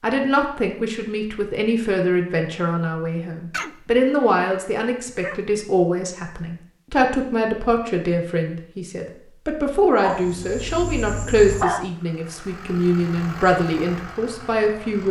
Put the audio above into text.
I did not think we should meet with any further adventure on our way home. But in the wilds, the unexpected is always happening. I took my departure, dear friend, he said. But before I do so, shall we not close this evening of sweet communion and brotherly intercourse by a few words?